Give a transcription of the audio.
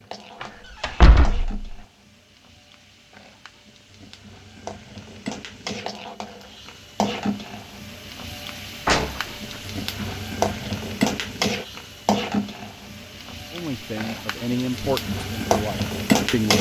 Thing of any importance in your life.